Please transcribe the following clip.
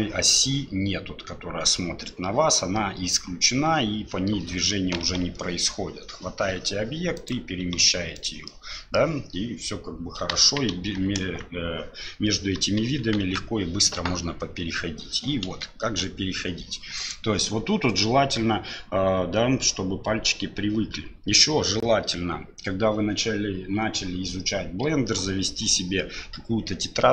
Оси нету, которая смотрит на вас, она исключена, и по ней движение уже не происходит. Хватаете объект и перемещаете его, да, и все как бы хорошо, и между этими видами легко и быстро можно попереходить. И вот как же переходить. То есть вот тут вот желательно, да, чтобы пальчики привыкли. Еще желательно, когда вы начали изучать Blender, завести себе какую-то тетрадь